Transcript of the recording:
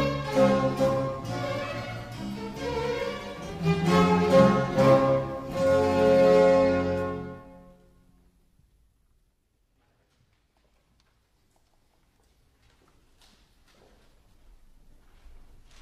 (no speech)